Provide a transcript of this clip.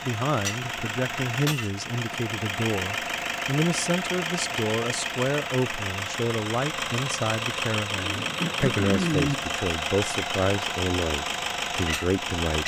Behind, projecting hinges indicated a door, and in the center of this door a square opening showed a light inside the caravan. Paganel's face betrayed both surprise and annoyance. To the great delight